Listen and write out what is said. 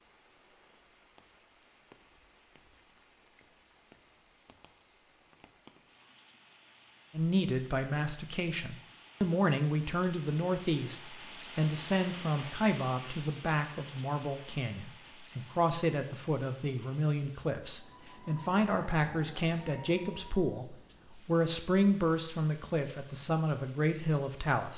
and needed by mastication. In the morning we turn to the northeast and descend from Kaibab to the back of Marble Canyon and cross it at the foot of the Vermilion Cliffs and find our packers camped at Jacob's Pool, where a spring bursts from the cliff at the summit of a great hill of talus.